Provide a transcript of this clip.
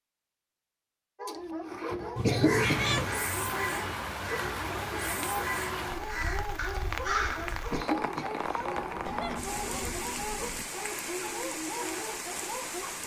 (no speech)